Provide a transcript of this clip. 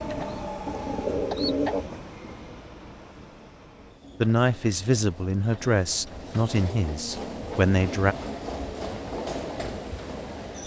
The knife is visible in her dress, not in his, when they drag.